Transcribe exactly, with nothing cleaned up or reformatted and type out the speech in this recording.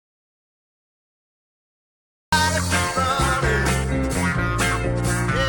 (no speech)